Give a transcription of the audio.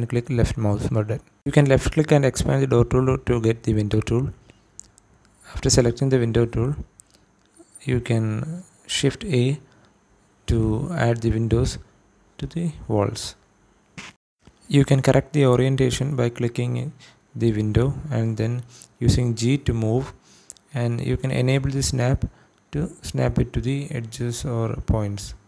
click left mouse button. You can left click and expand the door tool to get the window tool. After selecting the window tool, you can shift A to add the windows to the walls. You can correct the orientation by clicking the window and then using G to move, and you can enable the snap to snap it to the edges or points.